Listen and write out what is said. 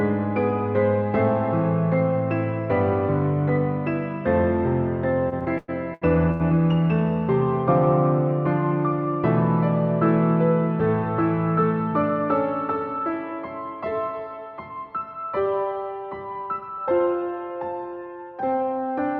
(no speech)